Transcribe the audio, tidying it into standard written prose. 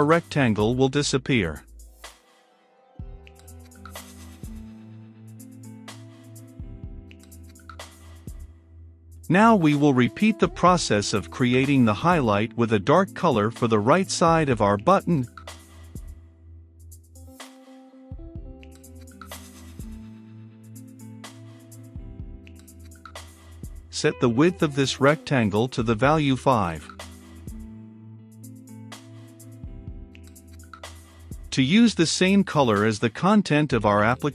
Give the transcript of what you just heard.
A rectangle will disappear. Now we will repeat the process of creating the highlight with a dark color for the right side of our button. Set the width of this rectangle to the value 5. To use the same color as the content of our application,